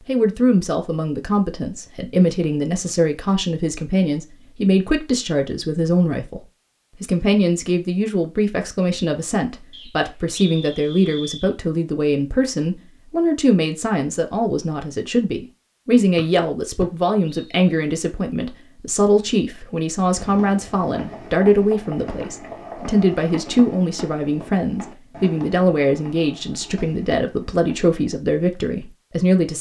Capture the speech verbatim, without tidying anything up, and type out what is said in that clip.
Hayward threw himself among the combatants, and imitating the necessary caution of his companions, he made quick discharges with his own rifle. His companions gave the usual brief exclamation of assent, but perceiving that their leader was about to lead the way in person, one or two made signs that all was not as it should be. Raising a yell that spoke volumes of anger and disappointment, the subtle chief, when he saw his comrades fallen, darted away from the place, attended by his two only surviving friends, leaving the Delawares engaged in stripping the dead of the bloody trophies of their victory. As nearly to